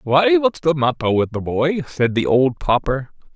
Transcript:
"Why, what's the matter with the boy?" said the old pauper.